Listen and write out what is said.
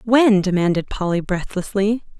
When? Demanded Polly breathlessly.